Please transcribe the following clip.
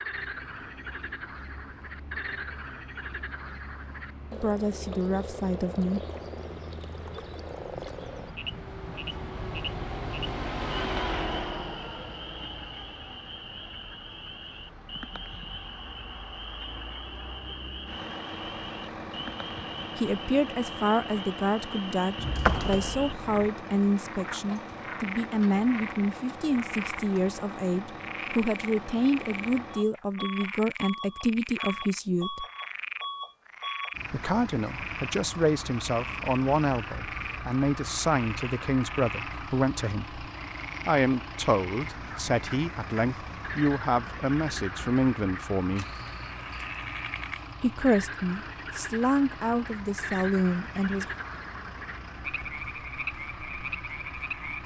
Brought us to the rough side of me. He appeared as far as the guard could judge by so hurried an inspection to be a man between 50 and 60 years of age who had retained a good deal of the vigor and activity of his youth. The cardinal had just raised himself on one elbow and made a sign to the king's brother, who went to him. "I am told," said he at length, "you have a message from England for me." He cursed me, slunk out of the saloon, and was